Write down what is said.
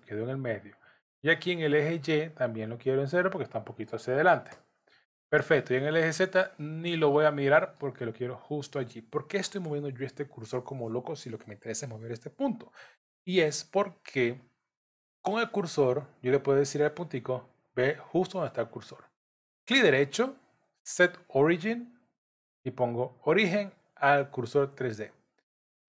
quedó en el medio. Y aquí en el eje Y también lo quiero en 0 porque está un poquito hacia adelante. Perfecto, y en el eje Z ni lo voy a mirar porque lo quiero justo allí. ¿Por qué estoy moviendo yo este cursor como loco si lo que me interesa es mover este punto? Y es porque con el cursor yo le puedo decir al puntico, ve justo donde está el cursor. Clic derecho, Set Origin y pongo origen al cursor 3D.